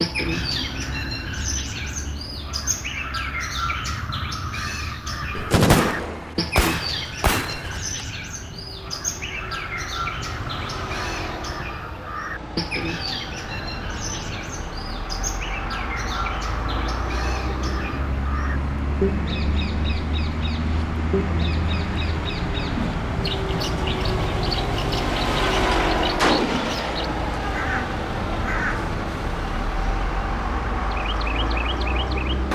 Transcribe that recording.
(no speech)